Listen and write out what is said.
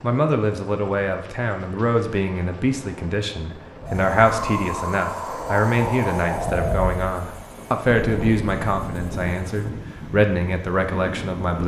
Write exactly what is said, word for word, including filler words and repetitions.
My mother lives a little way out of town, and the roads being in a beastly condition, and our house tedious enough, I remain here tonight instead of going on. Not fair to abuse my confidence, I answered, reddening at the recollection of my blue